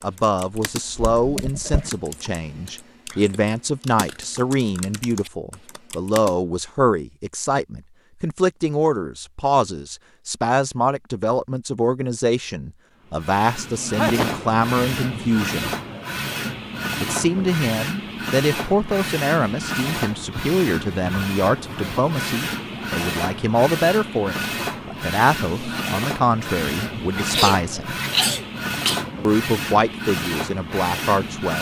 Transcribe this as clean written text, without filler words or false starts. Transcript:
Above was a slow, insensible change, the advance of night, serene and beautiful. Below was hurry, excitement, conflicting orders, pauses, spasmodic developments of organization, a vast ascending clamor and confusion. It seemed to him that if Porthos and Aramis deemed him superior to them in the arts of diplomacy, they would like him all the better for it, but that Athos, on the contrary, would despise him. A group of white figures in a black archway,